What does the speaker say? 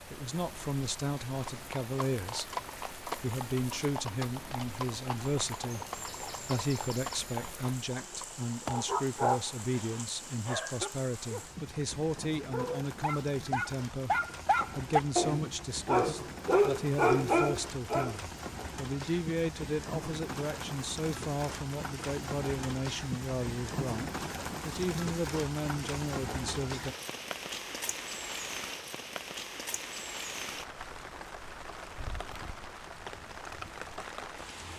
It was not from the stout-hearted Cavaliers, who had been true to him in his adversity, that he could expect abject and unscrupulous obedience in his prosperity. But his haughty and unaccommodating temper had given so much disgust that he had been forced to retire. But he deviated in opposite directions so far from what the great body of the nation regarded as right, that even liberal men generally considered that.